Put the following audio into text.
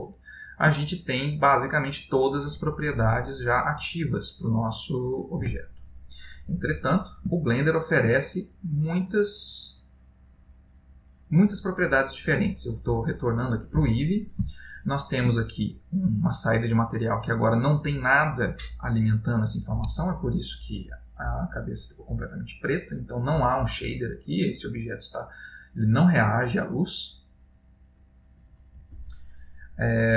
a gente tem basicamente todas as propriedades já ativas para o nosso objeto. Entretanto, o Blender oferece muitas propriedades diferentes. Eu estou retornando aqui para o Eevee. Nós temos aqui uma saída de material que agora não tem nada alimentando essa informação, é por isso que a cabeça ficou completamente preta, então não há um shader aqui, esse objeto ele não reage à luz.